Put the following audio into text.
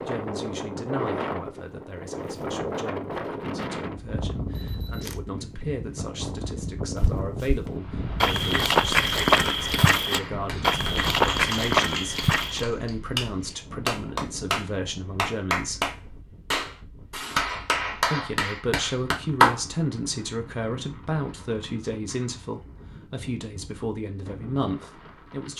Germans usually deny, however, that there is any special German propensity to inversion, and it would not appear that such statistics as are available, although such statistics can be regarded as approximations, show any pronounced predominance of inversion among Germans. But show a curious tendency to recur at about 30 days interval, a few days before the end of every month. It was